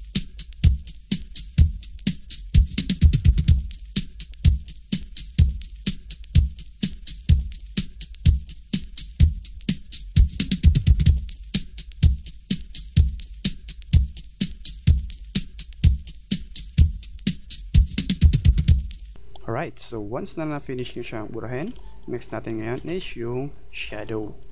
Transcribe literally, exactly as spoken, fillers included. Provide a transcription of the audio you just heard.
Alright, so once na na-finish nyo siyang burahin, next natin ngayon is yung shadow.